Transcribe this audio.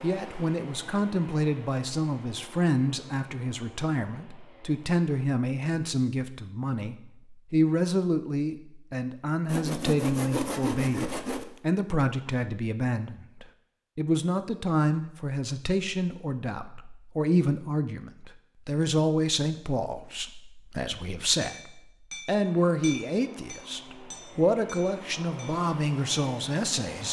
Yet, when it was contemplated by some of his friends after his retirement to tender him a handsome gift of money, he resolutely and unhesitatingly forbade it, and the project had to be abandoned. It was not the time for hesitation or doubt, or even argument. There is always St. Paul's, as we have said. And were he atheist, what a collection of Bob Ingersoll's essays